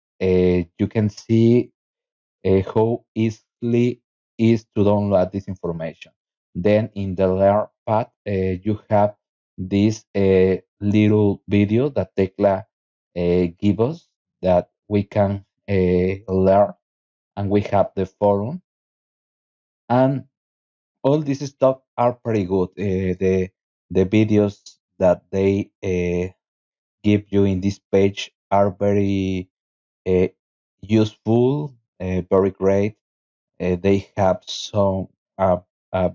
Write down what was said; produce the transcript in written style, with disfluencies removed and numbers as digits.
you can see how easily is to download this information. Then in the Learn path, you have this little video that Tekla give us that we can learn, and we have the forum, and all this stuff are pretty good. The videos that they give you in this page are very useful, very great. They have some a